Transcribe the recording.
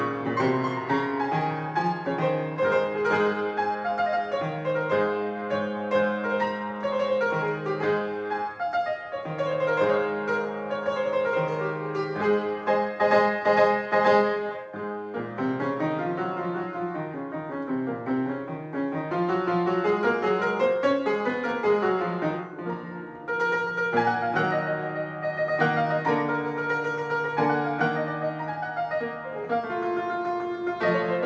(no speech)